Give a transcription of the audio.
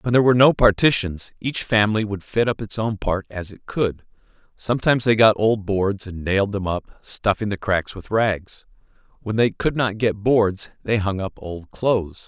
When there were no partitions, each family would fit up its own part as it could. Sometimes they got old boards and nailed them up, stuffing the cracks with rags. When they could not get boards, they hung up old clothes.